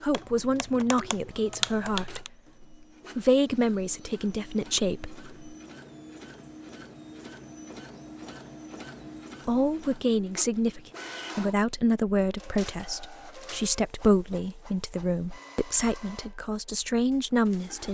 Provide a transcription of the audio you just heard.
Hope was once more knocking at the gates of her heart. Vague memories had taken definite shape. All were gaining significance, and without another word of protest, she stepped boldly into the room. Excitement had caused a strange numbness to